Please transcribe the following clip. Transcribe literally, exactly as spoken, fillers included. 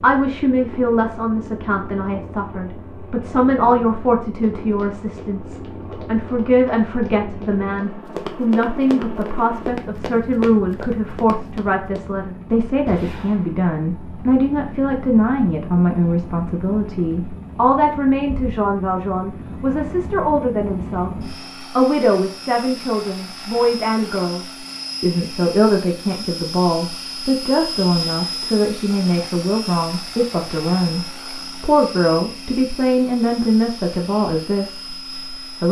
I wish you may feel less on this account than I have suffered, but summon all your fortitude to your assistance, and forgive and forget the man whom nothing but the prospect of certain ruin could have forced to write this letter. They say that it can be done, and I do not feel like denying it on my own responsibility. All that remained to Jean Valjean was a sister older than himself, a widow with seven children, boys and girls. Isn't so ill that they can't give the ball, but just ill enough so that she may make her will wrong if left alone. Poor girl, to be plain and then to miss such a ball as this.